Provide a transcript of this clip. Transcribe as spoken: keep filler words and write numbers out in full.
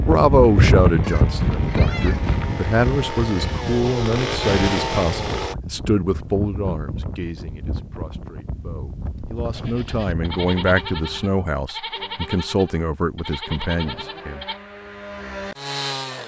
"Bravo!" shouted Johnson at the doctor. But Hatteras was as cool and unexcited as possible, and stood with folded arms, gazing at his prostrate foe. He lost no time in going back to the snow house and consulting over it with his companions.